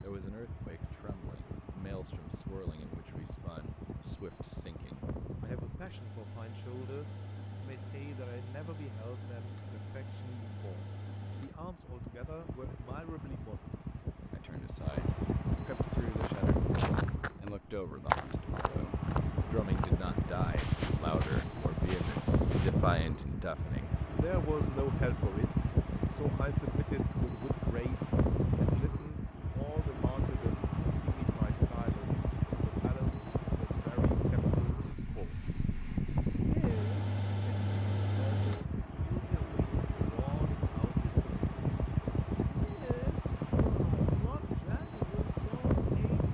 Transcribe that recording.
There was an earthquake trembling, a maelstrom swirling in which we spun, a swift sinking. I have a passion for fine shoulders. I may say that I never beheld them to perfection before. The arms altogether were admirably modeled. I turned aside, crept through the shutter, and looked over the haunted hollow. Drumming did not die, louder, more vehement, defiant and deafening. There was no help for it, so I submitted with good grace and listened to all the martyrdom and dignified silence in the balance of that very capital discourse. Still, drawing out his symptoms. Still, what gentleman